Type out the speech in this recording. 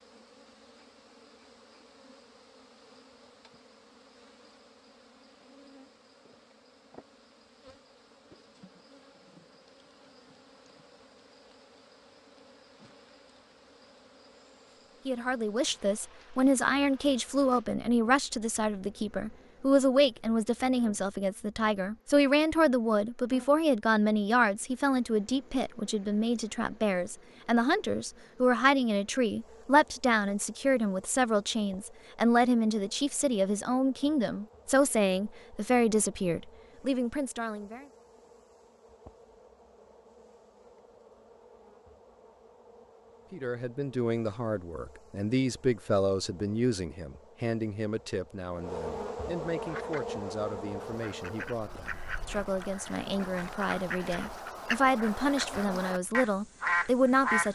He had hardly wished this, when his iron cage flew open and he rushed to the side of the keeper, who was awake and was defending himself against the tiger. So he ran toward the wood, but before he had gone many yards, he fell into a deep pit which had been made to trap bears, and the hunters, who were hiding in a tree, leapt down and secured him with several chains, and led him into the chief city of his own kingdom. So saying, the fairy disappeared, leaving Prince Darling very... Peter had been doing the hard work, and these big fellows had been using him, handing him a tip now and then, and making fortunes out of the information he brought them. I struggle against my anger and pride every day. If I had been punished for them when I was little, they would not be such